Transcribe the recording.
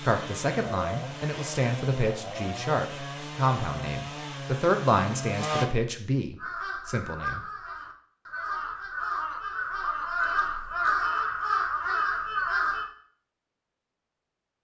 Sharp the second line, and it will stand for the pitch G sharp, compound name. The third line stands for the pitch B, simple name.